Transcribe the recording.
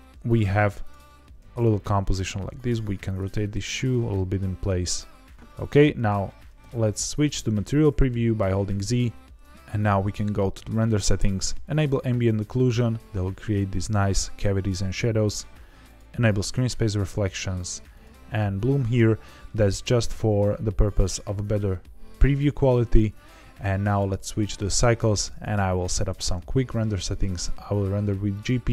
we have a little composition like this. We can rotate this shoe a little bit in place. Okay, now let's switch to material preview by holding Z, and now we can go to the render settings, enable ambient occlusion, that will create these nice cavities and shadows, enable screen space reflections and bloom here, that's just for the purpose of a better preview quality. And now let's switch to cycles, and I will set up some quick render settings. I will render with GP